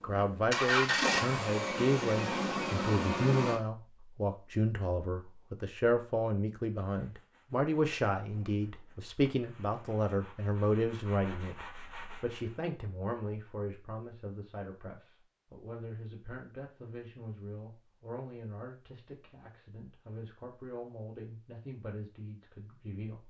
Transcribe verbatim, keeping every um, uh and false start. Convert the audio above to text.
Crowd vibrated, turned heads, gave way, and through the human aisle walked June Tolliver, with the sheriff following meekly behind. Marty was shy, indeed, of speaking about the letter and her motives in writing it, but she thanked him warmly for his promise of the cider press. But whether his apparent depth of vision was real, or only an artistic accident of his corporeal molding, nothing but his deeds could reveal.